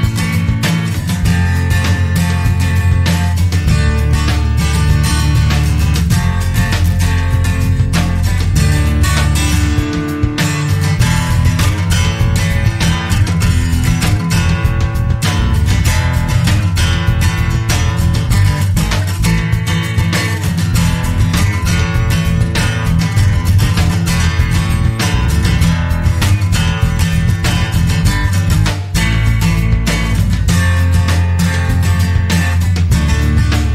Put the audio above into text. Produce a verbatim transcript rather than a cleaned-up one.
(no speech)